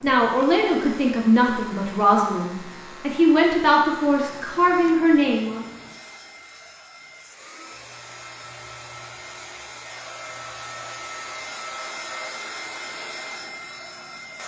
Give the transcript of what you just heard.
Now Orlando could think of nothing but Rosamond, and he went about the forest carving her name on